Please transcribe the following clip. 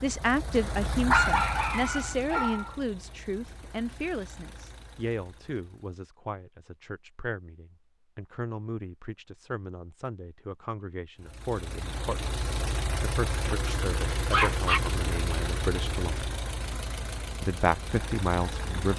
This active ahimsa necessarily includes truth and fearlessness. Yale, too, was as quiet as a church prayer meeting, and Colonel Moody preached a sermon on Sunday to a congregation of 40 in the courtroom, the first church service ever held on the mainland of British Columbia. Back 50 miles from the river